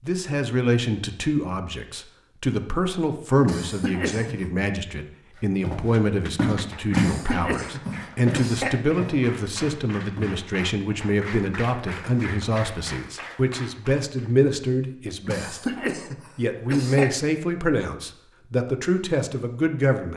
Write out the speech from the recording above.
This has relation to two objects: to the personal firmness of the executive magistrate in the employment of his constitutional powers, and to the stability of the system of administration which may have been adopted under his auspices. Which is best administered is best. Yet we may safely pronounce that the true test of a good government